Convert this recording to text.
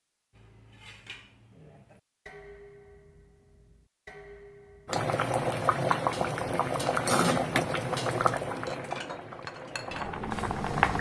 (no speech)